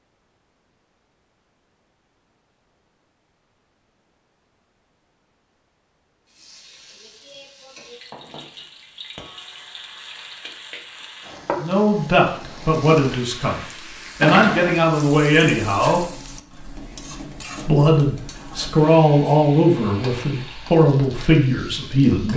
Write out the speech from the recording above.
No doubt. But what is this coming? And I'm getting out of the way anyhow. Blood and scrawled all over with the horrible figures of heathen